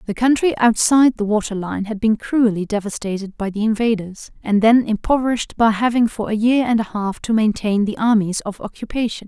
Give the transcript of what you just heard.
The country outside the waterline had been cruelly devastated by the invaders, and then impoverished by having for a year and a half to maintain the armies of occupation.